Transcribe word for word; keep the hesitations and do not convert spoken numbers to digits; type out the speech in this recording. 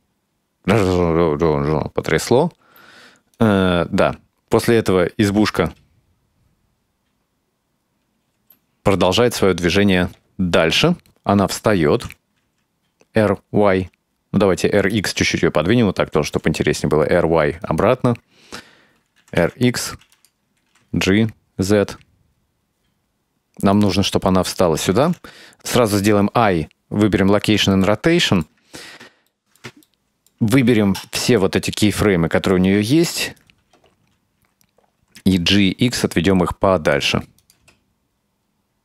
потрясло. Да, после этого избушка продолжает свое движение дальше. Она встает. эр уай. Ну, давайте эр икс чуть-чуть ее подвинем, вот так тоже, чтобы интереснее было. эр уай обратно. эр икс, джи, зет. Нам нужно, чтобы она встала сюда. Сразу сделаем I. Выберем Location and Rotation. Выберем все вот эти кейфреймы, которые у нее есть. И джи икс отведем их подальше.